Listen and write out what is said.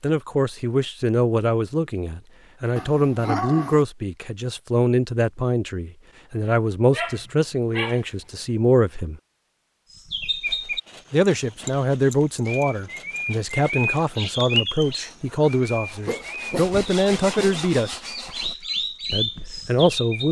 Then of course he wished to know what I was looking at, and I told him that a blue grosbeak had just flown into that pine tree, and that I was most distressingly anxious to see more of him. The other ships now had their boats in the water, and as Captain Coffin saw them approach, he called to his officers, "Don't let the Nantucketers beat us." And also,